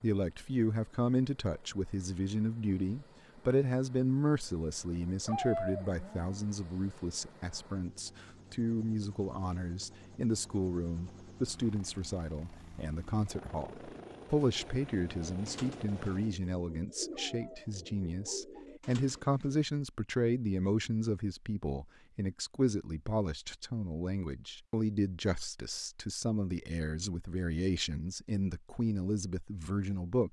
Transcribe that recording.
The elect few have come into touch with his vision of beauty, but it has been mercilessly misinterpreted by thousands of ruthless aspirants to musical honors in the schoolroom, the students' recital, and the concert hall. Polish patriotism steeped in Parisian elegance shaped his genius, and his compositions portrayed the emotions of his people in exquisitely polished tonal language. He did justice to some of the airs with variations in the Queen Elizabeth virginal book